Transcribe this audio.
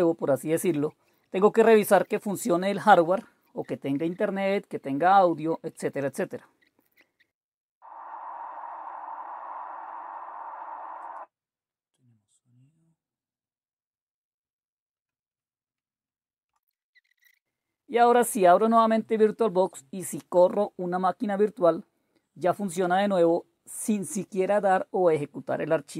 por así decirlo, tengo que revisar que funcione el hardware o que tenga internet, que tenga audio, etcétera, etcétera. Y ahora si abro nuevamente VirtualBox y si corro una máquina virtual, ya funciona de nuevo sin siquiera dar o ejecutar el archivo.